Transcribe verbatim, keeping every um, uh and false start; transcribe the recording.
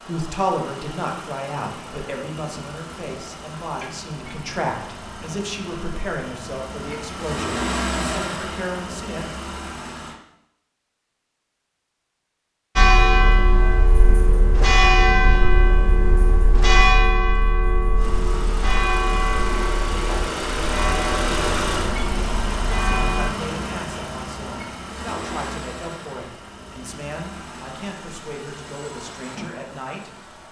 Ruth Tolliver did not cry out, but every muscle in her face and body seemed to contract, as if she were preparing herself for the explosion. Instead of preparing Smith,